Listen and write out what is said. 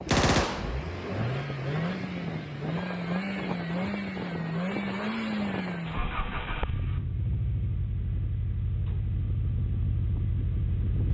(no speech)